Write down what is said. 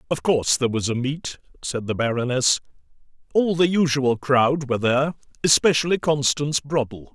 "Of course there was a meet," said the Baroness. "All the usual crowd were there, especially Constance Broddle.